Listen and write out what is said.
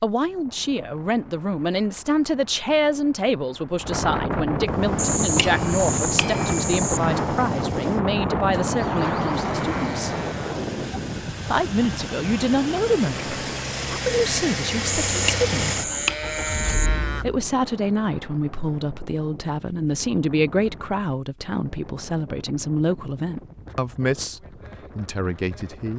A wild cheer rent the room, and instanter the chairs and tables were pushed aside when Dick Milton and Jack Norfolk stepped into the improvised prize ring made by the circling clumsy students. 5 minutes ago you did not know the murderer. How can you say that you expect to see him? It was Saturday night when we pulled up at the old tavern, and there seemed to be a great crowd of town people celebrating some local event. "Of Miss?" interrogated he.